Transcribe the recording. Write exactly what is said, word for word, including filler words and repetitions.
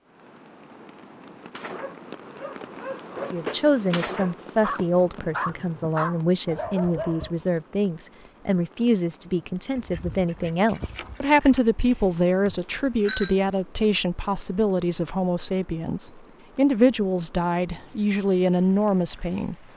You have chosen if some fussy old person comes along and wishes any of these reserved things and refuses to be contented with anything else. What happened to the people there is a tribute to the adaptation possibilities of Homo sapiens. Individuals died, usually in enormous pain.